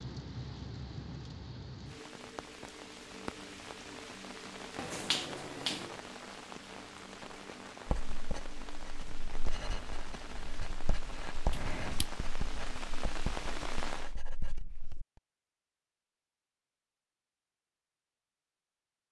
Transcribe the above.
(no speech)